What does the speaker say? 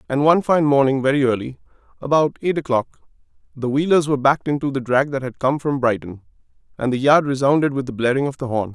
And one fine morning very early, about 8 o'clock, the wheelers were backed into the drag that had come from Brighton, and the yard resounded with the blaring of the horn.